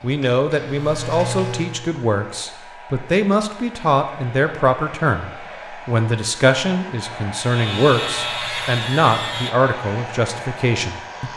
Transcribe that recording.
We know that we must also teach good works, but they must be taught in their proper turn, when the discussion is concerning works and not the article of justification.